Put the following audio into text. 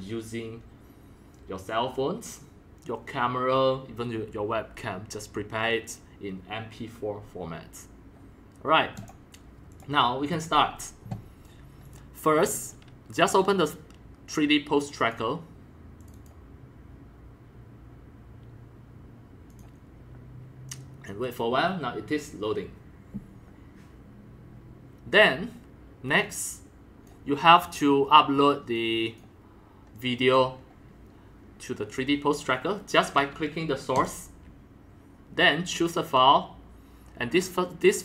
using your cell phones, your camera, even your webcam. Just prepare it in MP4 format. Alright, now we can start. First, just open the 3D Pose Tracker. And wait for a while. Now it is loading. Then, next, you have to upload the video to the 3D Pose Tracker just by clicking the source. Then choose a file, and this